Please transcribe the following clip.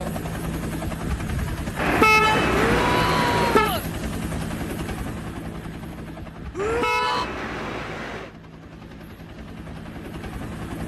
(no speech)